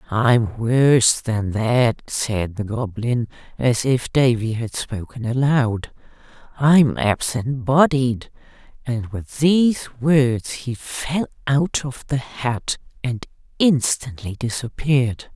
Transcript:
"I'm worse than that," said the goblin, as if Davy had spoken aloud. "I'm absent-bodied." And with these words he fell out of the hat and instantly disappeared.